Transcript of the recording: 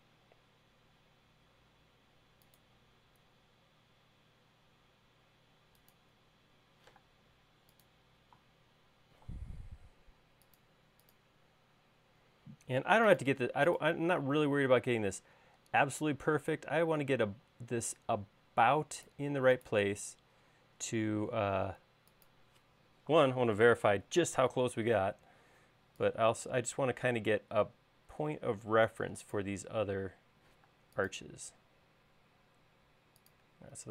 And I don't have to get the, I'm not really worried about getting this absolutely perfect. I want to get this about in the right place to, one, I want to verify just how close we got, but also I just want to kind of get a point of reference for these other arches. So